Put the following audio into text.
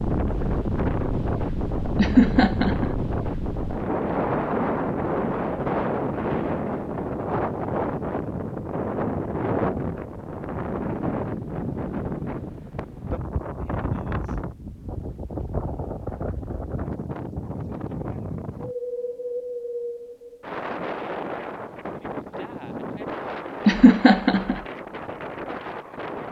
(no speech)